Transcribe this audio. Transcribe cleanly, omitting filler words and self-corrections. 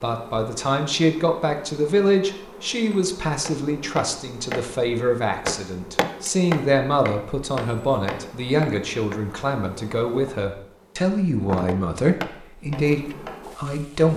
But by the time she had got back to the village, she was passively trusting to the favour of accident. Seeing their mother put on her bonnet, the younger children clamoured to go with her. "Tell you why, Mother. Indeed, I don't